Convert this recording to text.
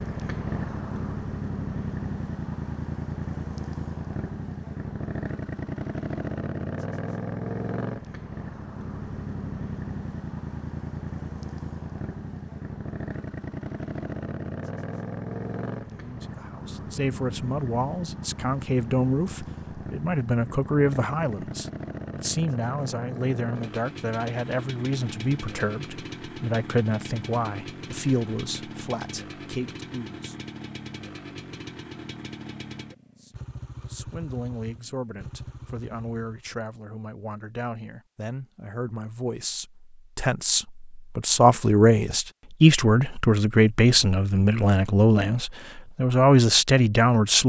Save for its mud walls, its concave dome roof, it might have been a cookery of the Highlands. It seemed now, as I lay there in the dark, that I had every reason to be perturbed, yet I could not think why. The field was flat, caked ooze, swindlingly exorbitant for the unwary traveler who might wander down here. Then I heard my voice, tense, but softly raised. Eastward, towards the great basin of the Mid-Atlantic lowlands, there was always a steady downward slope